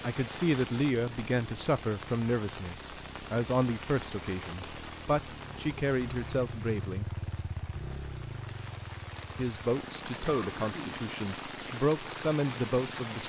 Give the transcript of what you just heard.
I could see that Leah began to suffer from nervousness, as on the first occasion, but she carried herself bravely. His boats to tow the Constitution broke summoned the boats of the